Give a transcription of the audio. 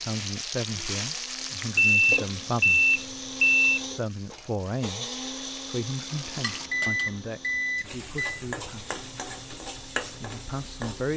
sounding at 7 pm, 187 fathoms. Sounding at 4 am, 310. Light on deck as we push through the pass. We have passed some very